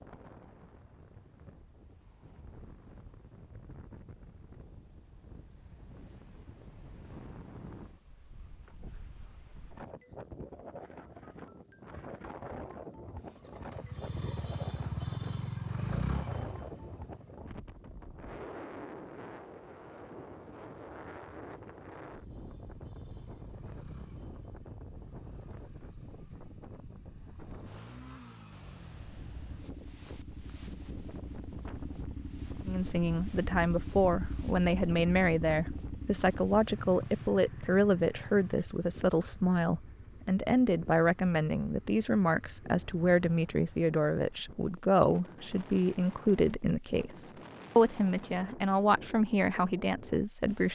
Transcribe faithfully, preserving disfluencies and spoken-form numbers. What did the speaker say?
And singing The Time Before, when they had made merry there. The psychological Ippolit Kirillovitch heard this with a subtle smile, and ended by recommending that these remarks as to where Dmitri Fyodorovitch would go should be included in the case. "Go with him, Mitya, and I'll watch from here how he dances," said Grushin.